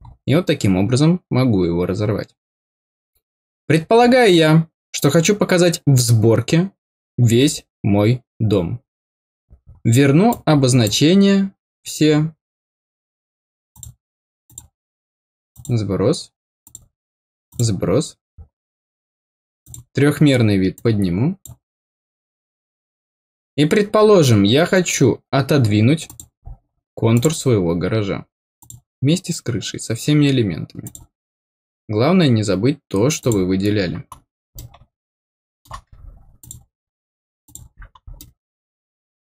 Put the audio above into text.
И вот таким образом могу его разорвать. Предполагаю я, что хочу показать в сборке весь мой дом. Верну обозначения все. Сброс. Сброс. Трехмерный вид подниму. И предположим, я хочу отодвинуть контур своего гаража. Вместе с крышей, со всеми элементами. Главное не забыть то, что вы выделяли.